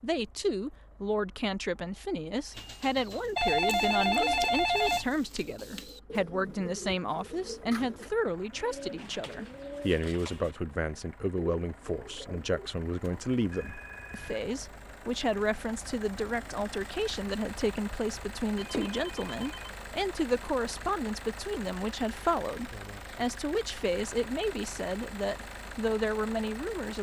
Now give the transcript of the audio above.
They two, Lord Cantrip and Phineas, had at one period been on most intimate terms together, had worked in the same office, and had thoroughly trusted each other. The enemy was about to advance in overwhelming force, and Jackson was going to leave them. The phase, which had reference to the direct altercation that had taken place between the two gentlemen, and to the correspondence between them which had followed, as to which phase it may be said that, though there were many rumors